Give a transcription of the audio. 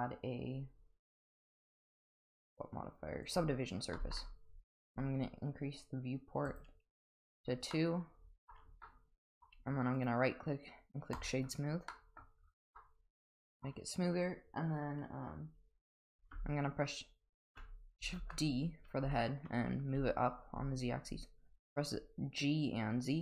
add a what modifier? Subdivision surface. I'm going to increase the viewport to 2, and then I'm going to right click and click shade smooth, make it smoother, and then I'm going to press Shift D for the head and move it up on the Z axis. Press G and Z